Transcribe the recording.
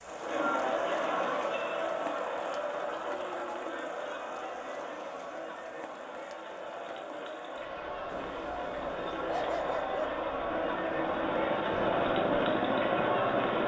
(no speech)